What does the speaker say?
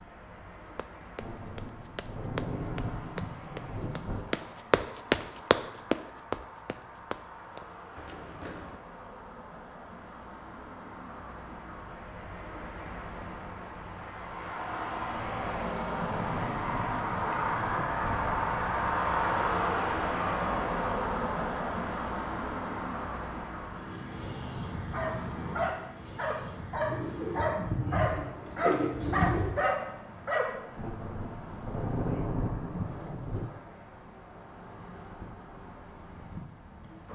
(no speech)